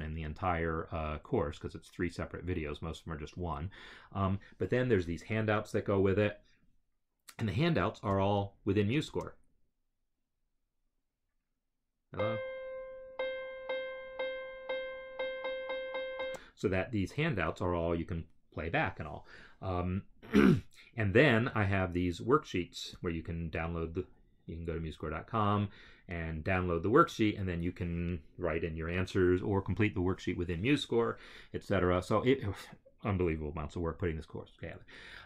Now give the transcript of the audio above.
in the entire course, because it's 3 separate videos. Most of them are just 1. But then there's these handouts that go with it. And the handouts are all within MuseScore. Hello? So that these handouts are all you can play back and all. And then I have these worksheets where you can download you can go to MuseScore.com and download the worksheet, and then you can write in your answers or complete the worksheet within MuseScore, etc. So unbelievable amounts of work putting this course together.